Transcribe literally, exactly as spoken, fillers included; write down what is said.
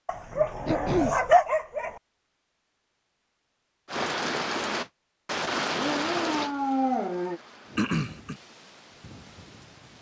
(no speech)